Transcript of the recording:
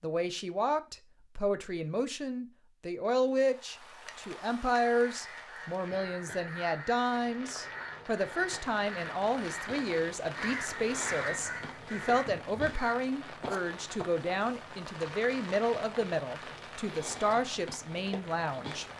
The Way She Walked, Poetry in Motion, The Oil Witch, 2 Empires, More Millions Than He Had Dimes. For the first time in all his 3 years of deep space service, he felt an overpowering urge to go down into the very middle of the middle, to the starship's main lounge.